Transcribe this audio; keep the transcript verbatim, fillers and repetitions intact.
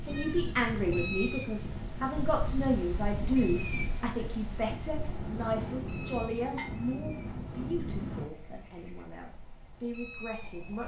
Can you be angry with me because, having got to know you as I do, I think you better, nicer, jollier, more beautiful than anyone else? Be regretted much